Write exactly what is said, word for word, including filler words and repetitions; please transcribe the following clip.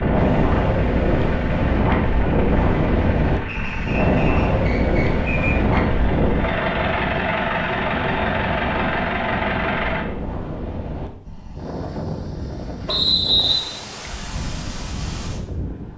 (no speech)